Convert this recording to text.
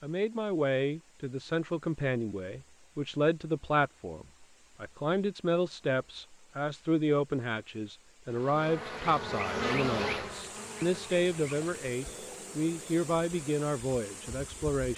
I made my way to the central companionway, which led to the platform. I climbed its metal steps, passed through the open hatches, and arrived topside on the Nautilus. On this day of November 8th, we hereby begin our voyage of exploration